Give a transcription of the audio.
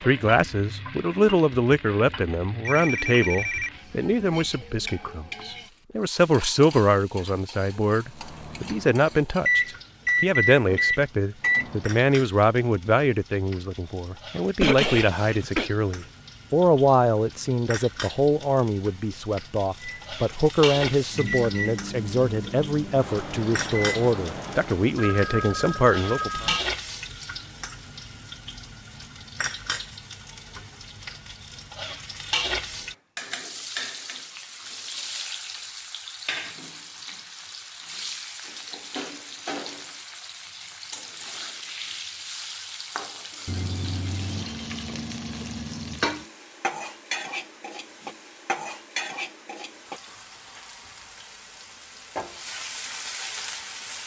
3 glasses, with a little of the liquor left in them, were on the table, and near them were some biscuit crumbs. There were several silver articles on the sideboard, but these had not been touched. He evidently expected that the man he was robbing would value the thing he was looking for, and would be likely to hide it securely. For a while it seemed as if the whole army would be swept off, but Hooker and his subordinates exerted every effort to restore order. Dr. Wheatley had taken some part in local politics.